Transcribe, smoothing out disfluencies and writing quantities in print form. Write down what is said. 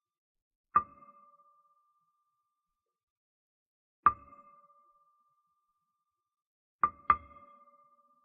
(no speech)